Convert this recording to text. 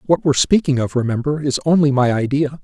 What we're speaking of, remember, is only my idea.